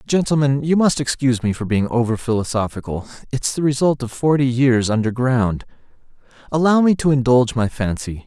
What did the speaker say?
Gentlemen, you must excuse me for being over-philosophical. It's the result of 40 years underground. Allow me to indulge my fancy.